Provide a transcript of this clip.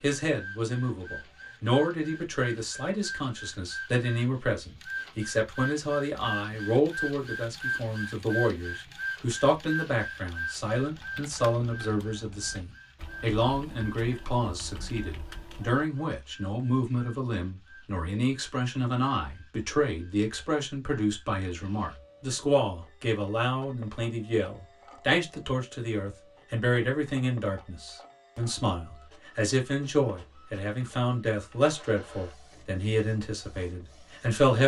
His head was immovable, nor did he betray the slightest consciousness that any were present, except when his haughty eye rolled toward the dusky forms of the warriors, who stalked in the background, silent and sullen observers of the scene. A long and grave pause succeeded, during which no movement of a limb, nor any expression of an eye, betrayed the expression produced by his remark. The squaw gave a loud and plaintive yell, dashed the torch to the earth, and buried everything in darkness, and smiled, as if in joy at having found death less dreadful than he had anticipated, and fell heavily